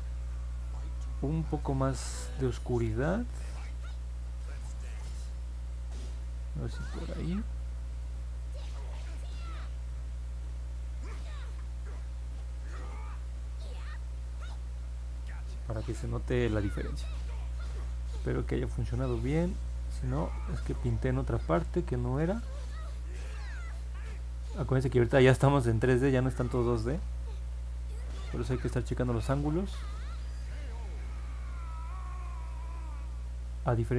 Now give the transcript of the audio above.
Un poco más de oscuridad. A ver si por ahí. Para que se note la diferencia. Espero que haya funcionado bien. Si no, es que pinté en otra parte que no era. Acuérdense que ahorita ya estamos en 3D, ya no es tanto 2D. Por eso hay que estar checando los ángulos. A diferencia